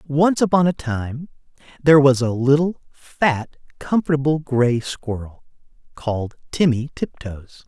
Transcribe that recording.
Once upon a time, there was a little, fat, comfortable gray squirrel called Timmy Tiptoes.